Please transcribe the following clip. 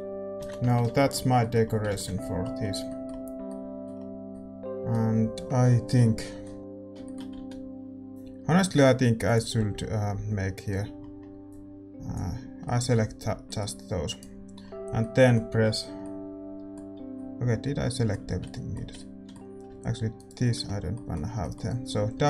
Now that's my decoration for this. And honestly I think I should make here. I select just those and then press. Okay, did I select everything needed? Actually this I don't wanna have them. So